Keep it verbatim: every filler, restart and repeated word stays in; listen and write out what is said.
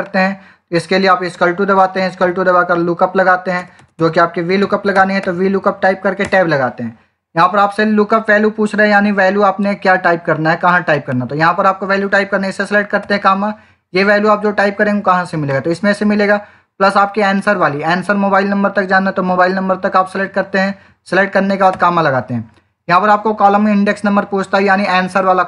करते हैं, इसके लिए आप इक्वल टू दबाते हैं, इक्वल टू दबाकर लुकअप लगाते हैं, जो कि आपके वी लुकअप लगाने हैं तो वी लुकअप टाइप करके टैब लगाते हैं। यहाँ पर आपसे लुकअप वैल्यू पूछ रहे हैं, यानी वैल्यू आपने क्या टाइप करना है, कहाँ टाइप करना है। तो यहाँ पर आपको वैल्यू टाइप करने से सेलेक्ट करते हैं कामा, ये वैल्यू आप जो टाइप करेंगे कहाँ से मिलेगा, तो इसमें से मिलेगा। प्लस आपके आंसर वाली आंसर मोबाइल नंबर तक जानना, तो मोबाइल नंबर तक आप सेलेक्ट करते हैं, सेलेक्ट करने के बाद कामा लगाते हैं। यहाँ पर आपको कॉलम में इंडेक्स नंबर पूछता है, यानी आंसर वाला